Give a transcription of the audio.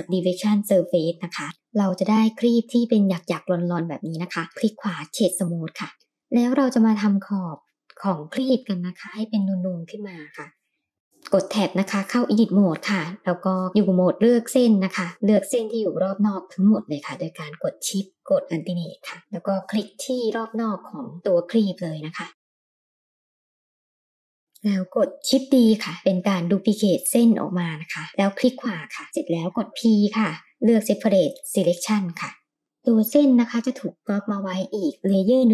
Diffraction Surface นะคะเราจะได้ครีบที่เป็นหยักๆลอนๆแบบนี้นะคะคลิกขวาเฉดสมูทค่ะแล้วเราจะมาทำขอบของครีบกันนะคะให้เป็นนูนๆขึ้นมาค่ะกดแท็บนะคะเข้า Edit Mode ค่ะแล้วก็อยู่โหมดเลือกเส้นนะคะเลือกเส้นที่อยู่รอบนอกทั้งหมดเลยค่ะโดยการกด Shift กด Alternate ค่ะแล้วก็คลิกที่รอบนอกของตัวครีบเลยนะคะแล้วกด Shift D ค่ะเป็นการดูพลิเคทเส้นออกมานะคะแล้วคลิกขวาค่ะเสร็จแล้วกด P ค่ะเลือก Separate Selection ค่ะตัวเส้นนะคะจะถูกก๊อปมาไว้อีกเลเยอร์